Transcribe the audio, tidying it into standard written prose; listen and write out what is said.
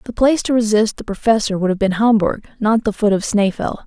The place to resist the professor would have been Hamburg, not the foot of Snaefell.